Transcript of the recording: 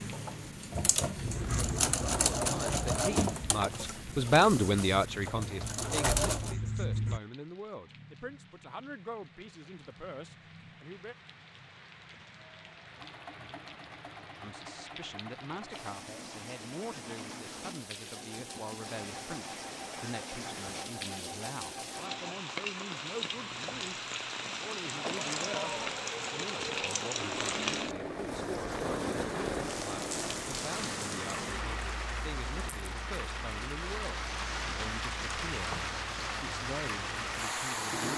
The team, Marx, was bound to win the archery contest, being essentially the first bowman in the world. The prince puts 100 gold pieces into the purse, and he'll bet suspicion that Master Carfax had more to do with the sudden visit of the erstwhile rebellious prince than that Prince might even allow. Master Monceau means no good to me. Surely he will be there. Being as literally the first bowman in the world. And just the fear, its waves,